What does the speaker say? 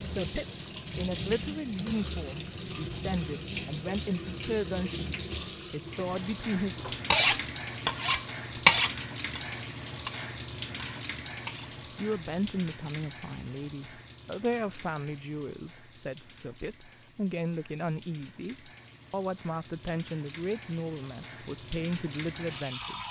So Pip, in a glittering uniform, descended and went into Kurgan's room, his sword between his legs. "You are bent on becoming a fine lady." "They are family jewels," said Sir Pitt, again looking uneasy, for what marked attention the great nobleman was paying to the little adventuress.